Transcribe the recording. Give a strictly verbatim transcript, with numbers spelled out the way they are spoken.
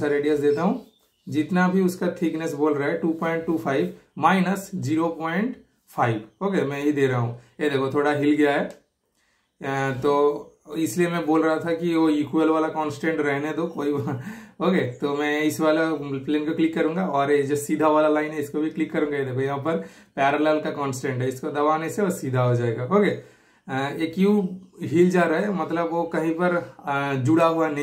Radius देता हूं, जितना भी उसका थिकनेस बोल रहा है two point two five minus zero point five, okay मैं ही दे रहा हूं। ये देखो थोड़ा हिल गया है, तो इसलिए मैं बोल रहा था कि वो इक्वल वाला कांस्टेंट रहने दो कोई ओके। तो मैं इस वाला प्लेन को क्लिक करूंगा और ये जो सीधा वाला लाइन है इसको भी क्लिक करूंगा। ये देखो यहाँ पर पैरेलल का कांस्टेंट है, इसको दबाने से वो सीधा हो जाएगा। ओके, एक क्यूब हिल जा रहा है मतलब वो कहीं पर जुड़ा हुआ नहीं